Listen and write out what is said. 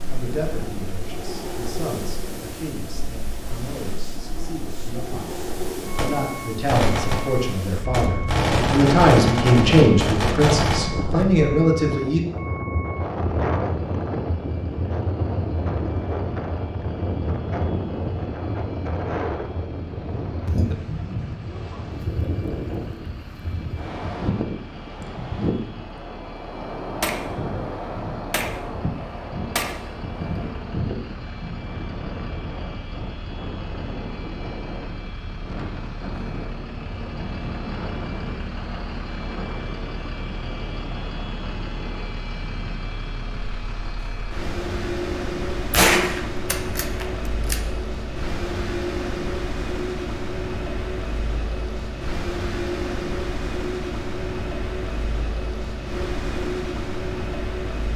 of the deputy marriages, the sons, the kings, and Amoris succeeded in the fight, but not the talents and fortune of their father. And the times became changed with the princes, finding it relatively equal.